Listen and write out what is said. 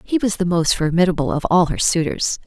He was the most formidable of all her suitors.